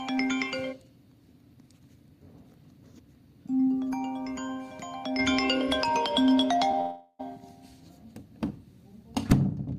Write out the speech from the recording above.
(no speech)